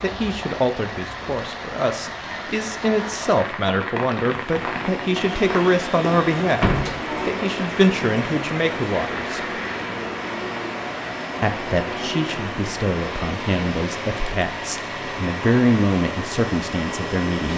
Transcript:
That he should alter his course for us is in itself matter for wonder, but that he should take a risk on our behalf, that he should venture into Jamaica waters, that she should bestow upon him those epithets in the very moment and circumstance of their meeting,